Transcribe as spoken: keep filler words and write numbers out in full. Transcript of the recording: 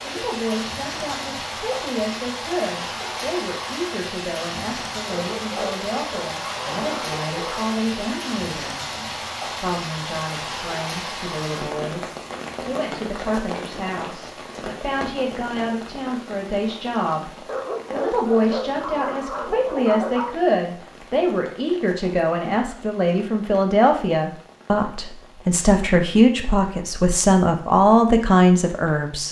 People really jumped out completely as they could. They were eager to go and ask the lady in Philadelphia what it's like to call me down here. Solomon John explained to the little boys. We went to the carpenter's house, but found he had gone out of town for a day's job. The little boys jumped out as quickly as they could. They were eager to go and ask the lady from Philadelphia. Stopped and stuffed her huge pockets with some of all the kinds of herbs.